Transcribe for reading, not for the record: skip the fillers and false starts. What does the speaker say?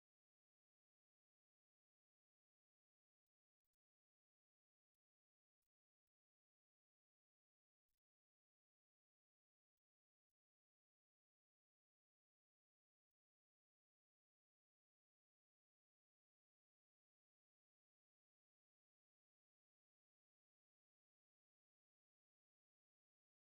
(no speech)